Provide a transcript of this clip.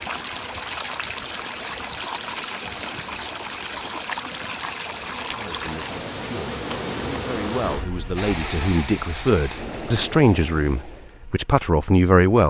Very well who was the lady to whom Dick referred. The stranger's room, which Putteroff knew very well.